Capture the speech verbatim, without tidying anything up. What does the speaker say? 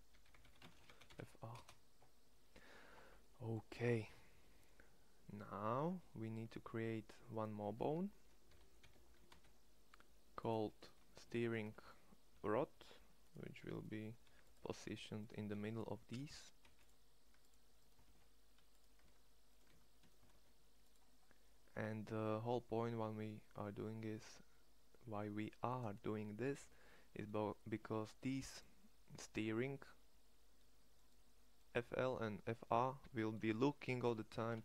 F R. Okay, now we need to create one more bone called steering rod, which will be positioned in the middle of these. And the whole point when we are doing is why we are doing this is because these steering F L and F R will be looking all the time